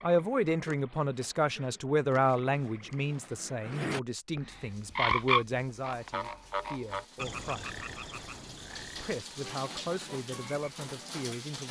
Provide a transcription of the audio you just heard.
I avoid entering upon a discussion as to whether our language means the same or distinct things by the words anxiety, fear, or fright. Impressed with how closely the development of fear is intertwined